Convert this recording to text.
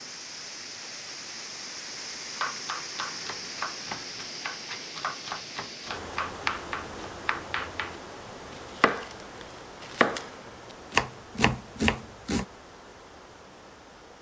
(no speech)